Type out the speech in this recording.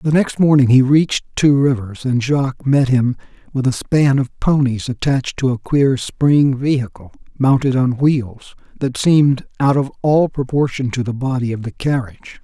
The next morning he reached Two Rivers, and Jacques met him with a span of ponies attached to a queer spring vehicle mounted on wheels that seemed out of all proportion to the body of the carriage.